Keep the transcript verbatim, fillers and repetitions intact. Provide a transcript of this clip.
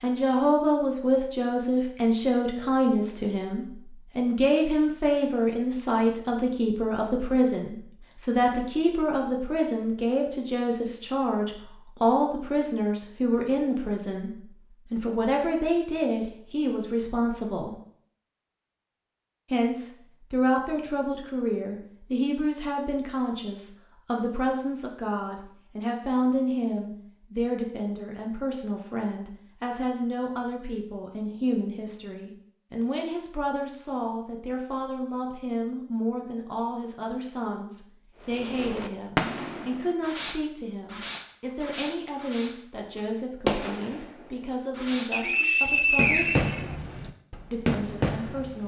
And Jehovah was with Joseph, and showed kindness to him, and gave him favor in the sight of the keeper of the prison, so that the keeper of the prison gave to Joseph's charge all the prisoners who were in the prison, and for whatever they did he was responsible. Hence, throughout their troubled career, the Hebrews have been conscious of the presence of God, and have found in him their defender and personal friend, as has no other people in human history. And when his brothers saw that their father loved him more than all his other sons, they hated him, and could not speak to him. Is there any evidence that Joseph complained because of the injustice of his brothers? Defender and personal